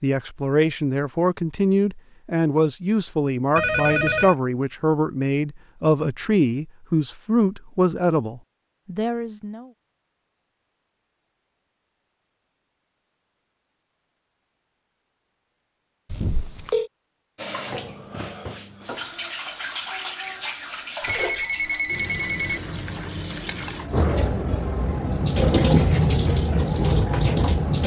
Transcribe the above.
The exploration, therefore, continued, and was usefully marked by a discovery which Herbert made of a tree whose fruit was edible. There is no